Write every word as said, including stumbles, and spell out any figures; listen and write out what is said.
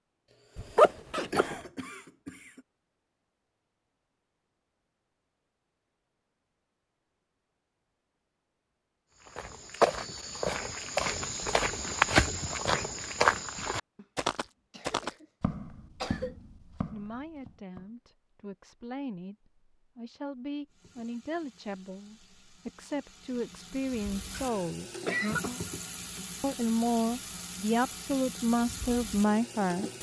In my attempt to explain it, I shall be unintelligible, except to experienced souls. More and more, the absolute master of my heart